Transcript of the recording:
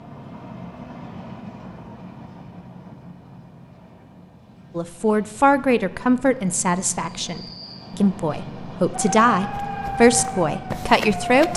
will afford far greater comfort and satisfaction. Second boy, hope to die. First boy, cut your throat